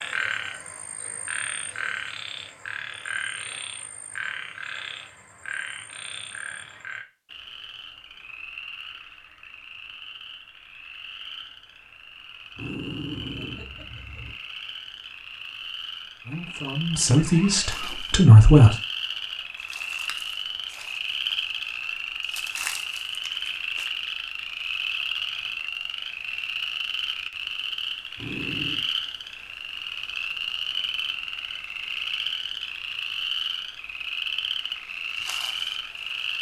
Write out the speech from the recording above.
From southeast to northwest.